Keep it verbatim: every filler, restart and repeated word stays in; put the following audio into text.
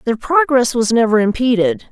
Their progress was never impeded.